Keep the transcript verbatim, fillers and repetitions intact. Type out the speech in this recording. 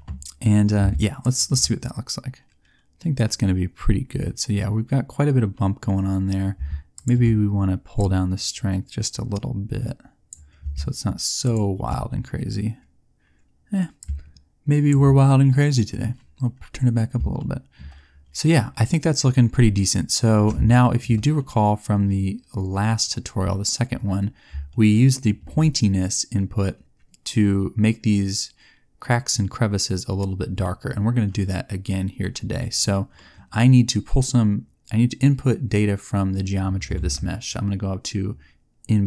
And uh, yeah, let's let's see what that looks like. I think that's going to be pretty good. So yeah, we've got quite a bit of bump going on there. Maybe we want to pull down the strength just a little bit so it's not so wild and crazy. Eh, maybe we're wild and crazy today. I'll turn it back up a little bit. So yeah, I think that's looking pretty decent. So now if you do recall from the last tutorial, the second one, we used the pointiness input to make these cracks and crevices a little bit darker, and we're going to do that again here today. So I need to pull some, I need to input data from the geometry of this mesh. So I'm going to go up to